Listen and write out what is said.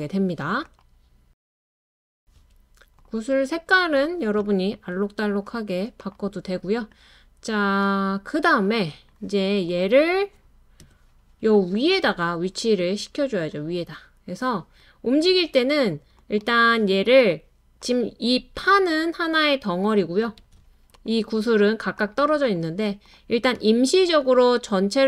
됩니다. 구슬 색깔은 여러분이 알록달록하게 바꿔도 되고요. 자, 그 다음에 이제 얘를 요 위에다가 위치를 시켜줘야죠. 위에다. 그래서 움직일 때는 일단 얘를 지금 이 판은 하나의 덩어리고요. 이 구슬은 각각 떨어져 있는데 일단 임시적으로 전체를